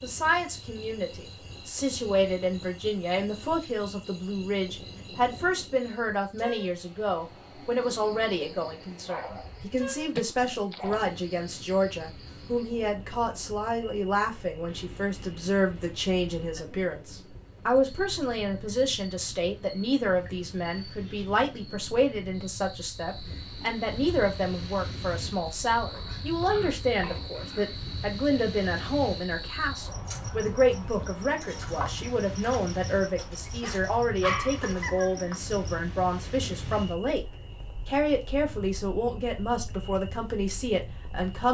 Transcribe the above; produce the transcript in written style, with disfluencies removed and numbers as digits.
The Science Community, situated in Virginia in the foothills of the Blue Ridge, had first been heard of many years ago, when it was already a going concern. He conceived a special grudge against Georgia, whom he had caught slyly laughing when she first observed the change in his appearance. I was personally in a position to state that neither of these men could be lightly persuaded into such a step, and that neither of them would work for a small salary. You will understand, of course, that had Glinda been at home in her castle, where the great book of records was, she would have known that Ervic the Skeezer already had taken the gold and silver and bronze fishes from the lake. Carry it carefully so it won't get mussed before the company see it, and come